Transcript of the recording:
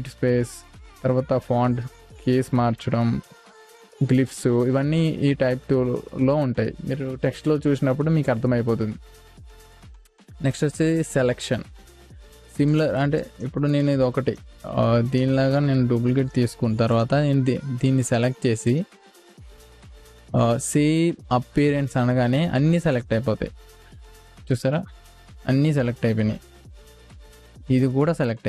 Space, తర్వాత font keys మార్చడం, glyphs, ఇవన్నీ ఈ టైప్ 2లో ఉంటాయి. మీరు టెక్స్ట్లో చూసినప్పుడు మీకు అర్థమైపోతుంది. నెక్స్ట్ వచ్చి సెలెక్షన్. సిమిలర్ అంటే ఇప్పుడు నేను ఇది ఒకటి దీనిలాగా నేను డూప్లికేట్ తీసుకున్న తర్వాత నేను దీన్ని సెలెక్ట్ చేసి సేమ్ అపియరెన్స్ అనగానే అన్నీ సెలెక్ట్ అయిపోతాయి. చూసారా, అన్నీ సెలెక్ట్ అయిపోయినాయి. ఇది కూడా సెలెక్ట్